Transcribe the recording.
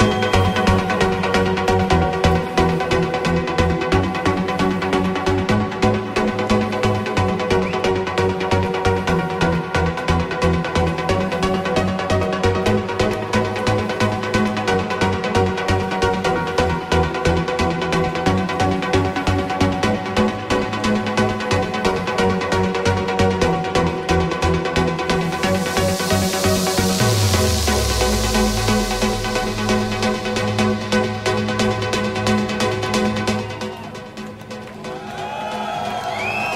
(no speech)